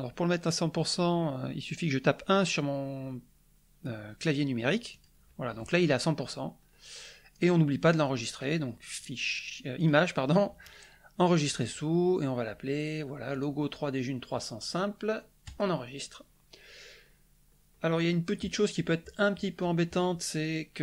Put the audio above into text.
Alors pour le mettre à 100%, il suffit que je tape 1 sur mon clavier numérique. Voilà, donc là il est à 100%. Et on n'oublie pas de l'enregistrer, donc image, pardon, enregistrer sous, et on va l'appeler, voilà, logo 3D June 300 simple, on enregistre. Alors il y a une petite chose qui peut être un petit peu embêtante, c'est que